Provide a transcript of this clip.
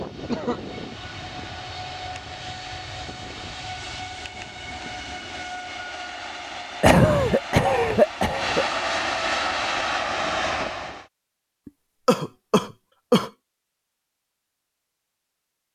(no speech)